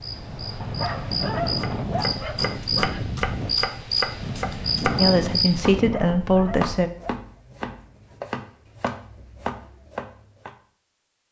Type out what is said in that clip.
The others had been seated and unfolded their service.